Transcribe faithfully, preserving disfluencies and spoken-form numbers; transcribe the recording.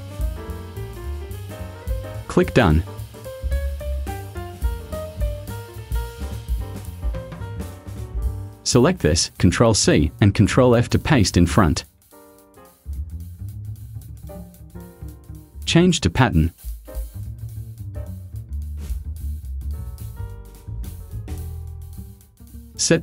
Click Done. Select this, Control C, and Control F to paste in front. Change to Pattern. Set